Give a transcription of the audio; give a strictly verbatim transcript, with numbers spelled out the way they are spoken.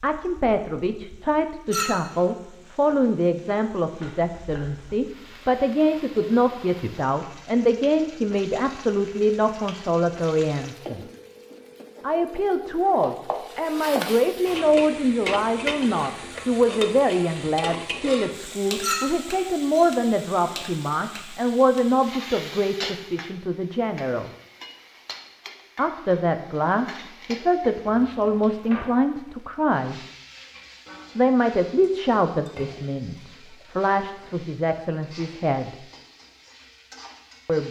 Akim Petrovich tried to shuffle, following the example of His Excellency, but again he could not get it out, and again he made absolutely no consolatory answer. I appealed to all. Am I greatly lowered in your eyes or not? He was a very young lad, still at school, who had taken more than a drop too much, and was an object of great suspicion to the general. After that glass, he felt at once almost inclined to cry. They might at least shout at this minute, flashed through His Excellency's head. We're